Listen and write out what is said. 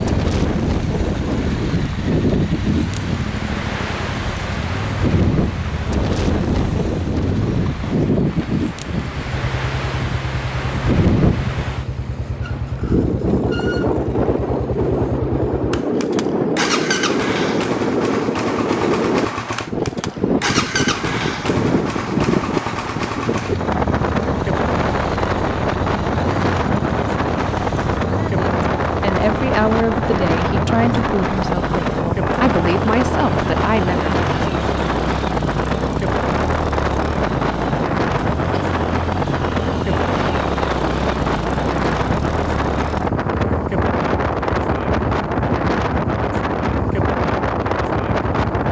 And every hour of the day he tried to prove himself faithful. I believe myself that I never hesitated.